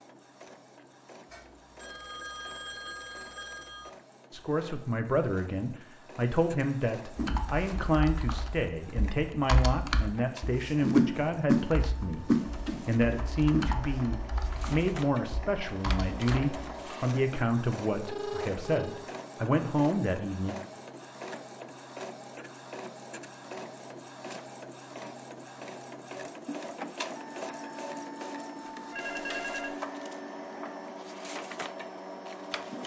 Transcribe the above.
Discourse with my brother again, I told him that I inclined to stay and take my lot in that station in which God had placed me, and that it seemed to be made more especially my duty on the account of what I have said. I went home that evening.